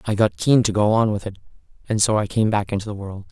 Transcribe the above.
I got keen to go on with it, and so I came back into the world.